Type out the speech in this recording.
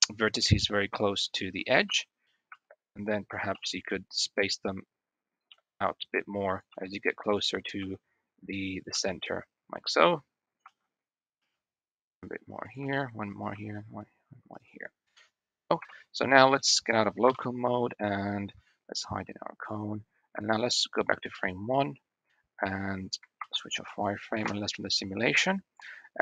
vertices very close to the edge, and then perhaps you could space them out a bit more as you get closer to the center, like so. A bit more here, one more here, one here. Oh, so now let's get out of local mode and let's hide in our cone. And now let's go back to frame 1 and switch off wireframe and let's do the simulation.